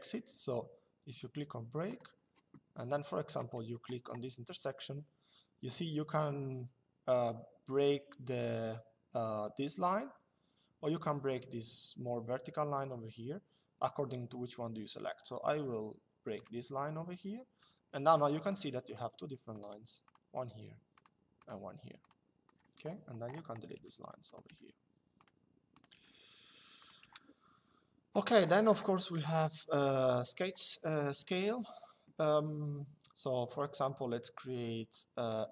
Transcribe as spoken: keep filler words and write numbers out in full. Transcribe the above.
exit. So if you click on brake, and then, for example, you click on this intersection, you see you can uh, break the uh, this line, or you can break this more vertical line over here, according to which one do you select. So I will break this line over here, and now, now you can see that you have two different lines, one here and one here. Okay, and then you can delete these lines over here. Okay, then of course we have uh, sketch uh, scale. Um, so for example, let's create uh,